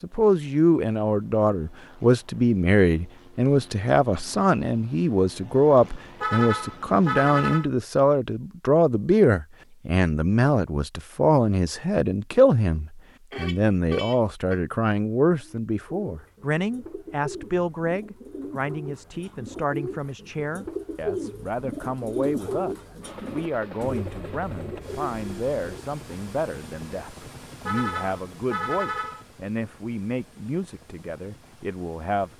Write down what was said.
Suppose you and our daughter was to be married and was to have a son, and he was to grow up and was to come down into the cellar to draw the beer, and the mallet was to fall on his head and kill him. And then they all started crying worse than before. Grinning? Asked Bill Gregg, grinding his teeth and starting from his chair. Yes, rather come away with us. We are going to Bremen to find there something better than death. You have a good voice, and if we make music together, it will have